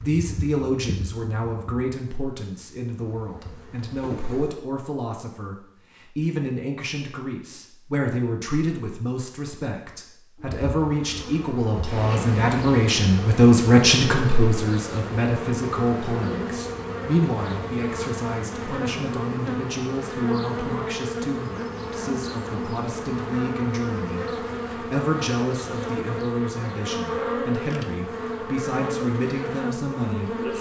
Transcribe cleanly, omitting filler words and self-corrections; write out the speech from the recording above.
These theologians were now of great importance in the world, and no poet or philosopher, even in ancient Greece, where they were treated with most respect, had ever reached equal applause and admiration with those wretched composers of metaphysical polemics. Meanwhile, he exercised punishment on individuals who were obnoxious to him, princes of the Protestant League in Germany, ever jealous of the emperor's ambition, and Henry, besides remitting them some money,